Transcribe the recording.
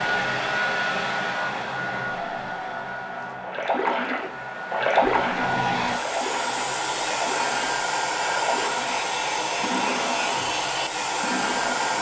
(no speech)